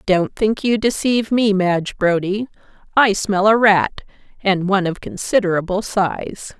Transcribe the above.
"Don't think you deceive me, Madge Brodie. I smell a rat, and one of considerable size."